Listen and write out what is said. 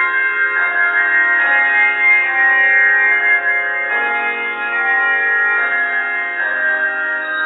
(no speech)